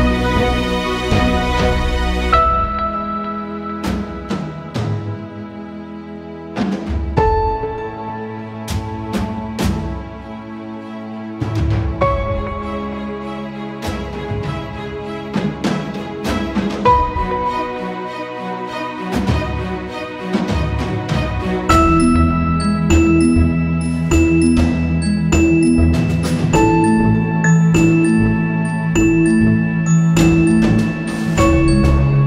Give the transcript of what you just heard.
(no speech)